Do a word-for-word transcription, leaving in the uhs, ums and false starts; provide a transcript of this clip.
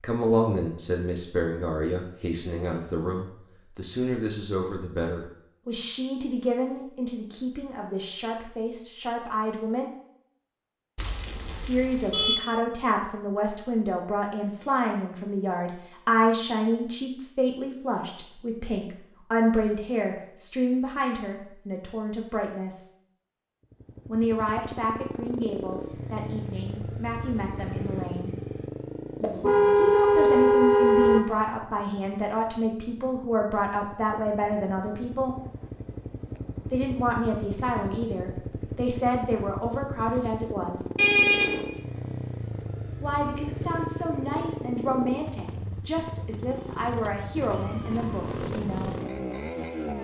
"Come along then," said Miss Berengaria, hastening out of the room. "The sooner this is over, the better." Was she to be given into the keeping of this sharp-faced, sharp-eyed woman? A series of staccato taps on the west window brought Anne flying in from the yard, eyes shining, cheeks faintly flushed with pink, unbraided hair streaming behind her in a torrent of brightness. When they arrived back at Green Gables that evening, Matthew met them in the lane. "Do you know if there's anything in being brought up by hand that ought to make people who are brought up that way better than other people? They didn't want me at the asylum either. They said they were overcrowded as it was." "Why, because it sounds so nice and romantic, just as if I were a heroine in a book, you know."